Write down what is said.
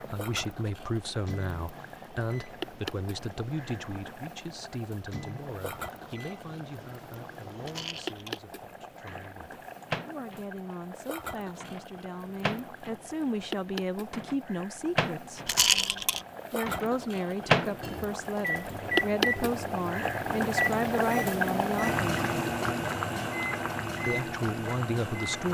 I wish it may prove so now, and that when Mr. W. Didgeweed reaches Steventon tomorrow, he may find you have had a long series of training. You are getting on so fast, Mr. Delamain, that soon we shall be able to keep no secrets. Nurse Rosemary took up the first letter, read the postmark, and described the writing on the offering. The actual winding up of the story